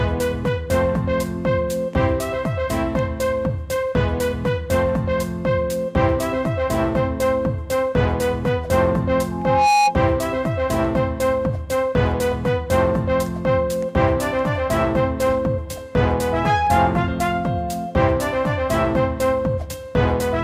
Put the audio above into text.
(no speech)